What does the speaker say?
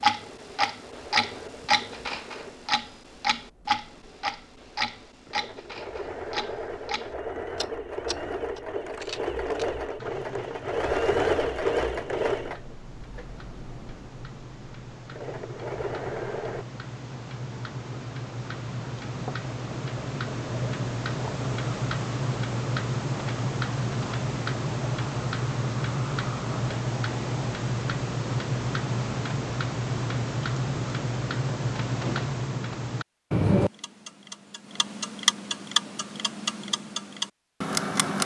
(no speech)